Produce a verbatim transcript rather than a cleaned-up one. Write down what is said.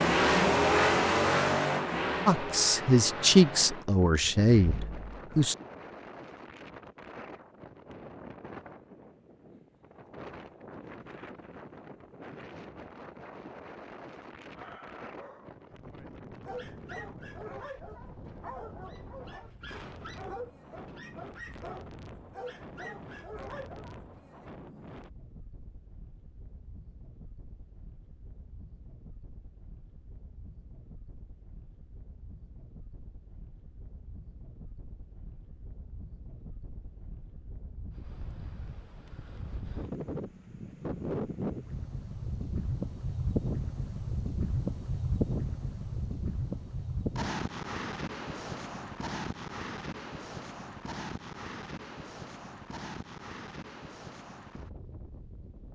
Tucks his cheeks o'ershade, whose